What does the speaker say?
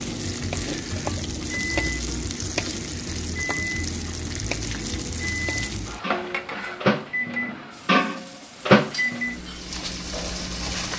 (no speech)